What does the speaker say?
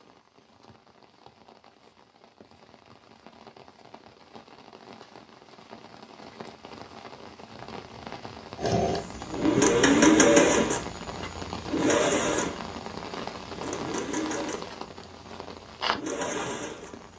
(no speech)